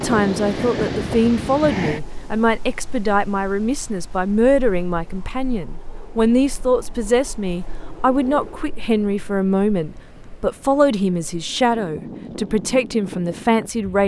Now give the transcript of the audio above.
Times I thought that the fiend followed me and might expedite my remissness by murdering my companion. When these thoughts possessed me, I would not quit Henry for a moment, but followed him as his shadow, to protect him from the fancied rage